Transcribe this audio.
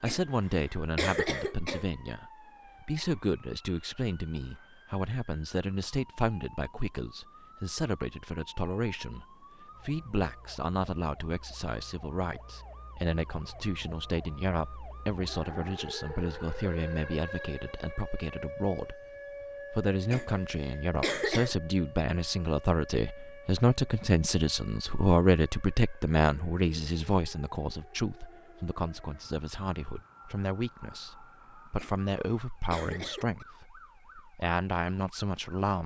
I said one day to an inhabitant of Pennsylvania, "Be so good as to explain to me how it happens that in a state founded by Quakers, and celebrated for its toleration, freed blacks are not allowed to exercise civil rights, and in a constitutional state in Europe, every sort of religious and political theory may be advocated and propagated abroad. For there is no country in Europe so subdued by any single authority as not to contain citizens who are ready to protect the man who raises his voice in the cause of truth from the consequences of his hardihood, from their weakness, but from their overpowering strength. And I am not so much alarmed